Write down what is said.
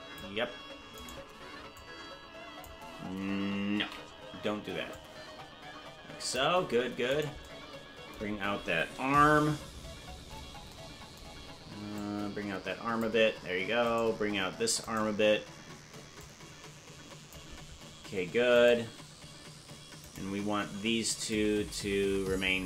Yep. No. Don't do that. Like so. Good, good. Bring out that arm. Bring out that arm a bit. There you go. Bring out this arm a bit. Okay, good. And we want these two to remain